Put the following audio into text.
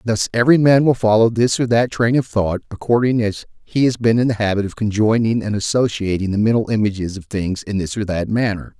Thus every man will follow this or that train of thought according as he has been in the habit of conjoining and associating the mental images of things in this or that manner.